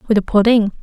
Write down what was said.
with the pudding.